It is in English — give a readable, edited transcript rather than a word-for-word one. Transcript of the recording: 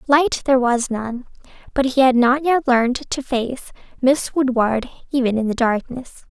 Light there was none, but he had not yet learned to face Miss Woodward even in the darkness.